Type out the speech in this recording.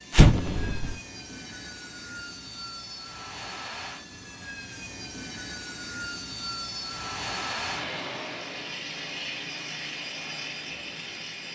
(no speech)